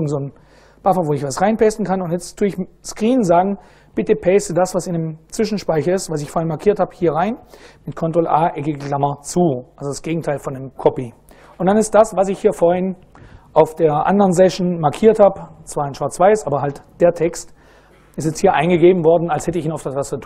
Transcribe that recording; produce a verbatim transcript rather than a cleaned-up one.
so ein Buffer, wo ich was reinpasten kann. Und jetzt tue ich Screen sagen, bitte paste das, was in dem Zwischenspeicher ist, was ich vorhin markiert habe, hier rein, mit Control A, eckige Klammer zu. Also das Gegenteil von dem Copy. Und dann ist das, was ich hier vorhin auf der anderen Session markiert habe, zwar in schwarz-weiß, aber halt der Text, ist jetzt hier eingegeben worden, als hätte ich ihn auf der Tastatur